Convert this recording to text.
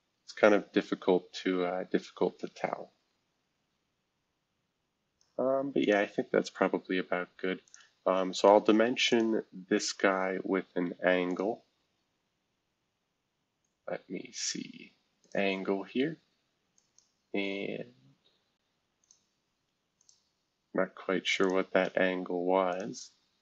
it's kind of difficult to tell. But yeah, I think that's probably about good. So I'll dimension this guy with an angle. Let me see, angle here, and not quite sure what that angle was.